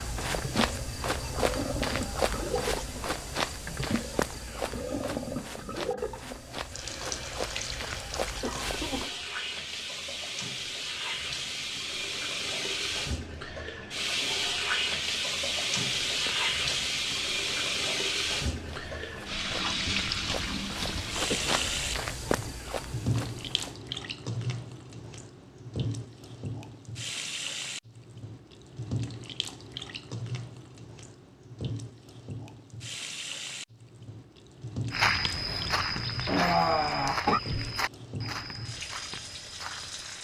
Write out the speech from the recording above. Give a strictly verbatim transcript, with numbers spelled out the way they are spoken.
(no speech)